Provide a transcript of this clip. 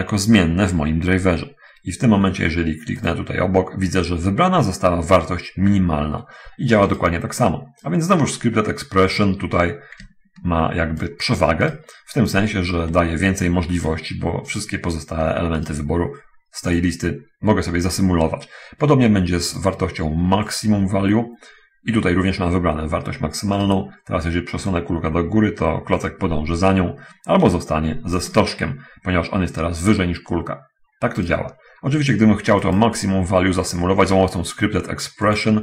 jako zmienne w moim driverze. I w tym momencie, jeżeli kliknę tutaj obok, widzę, że wybrana została wartość minimalna i działa dokładnie tak samo. A więc znowuż scripted expression tutaj ma jakby przewagę, w tym sensie, że daje więcej możliwości, bo wszystkie pozostałe elementy wyboru z tej listy mogę sobie zasymulować. Podobnie będzie z wartością maximum value i tutaj również mam wybrane wartość maksymalną. Teraz jeżeli przesunę kulkę do góry, to klocek podąży za nią albo zostanie ze stożkiem, ponieważ on jest teraz wyżej niż kulka. Tak to działa. Oczywiście, gdybym chciał to maximum value zasymulować za pomocą scripted expression,